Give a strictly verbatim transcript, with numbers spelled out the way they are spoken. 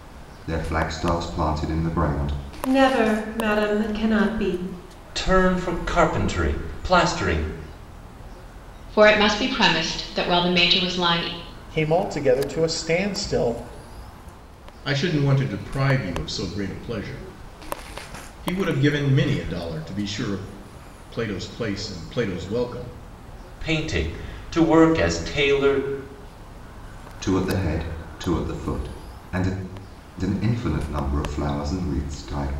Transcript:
Their flagstaffs planted in the ground. Never, madam, it cannot be. Turn from carpentry, plastering. For it must be premised that while the Major was lying, came altogether to a standstill. I shouldn't want to deprive you of so great a pleasure. He would have given many a dollar to be sure of Plato's place and Plato's welcome. Painting, to work as tailor. Two at the head, two at the foot, and an infinite number of flowers and wreaths tied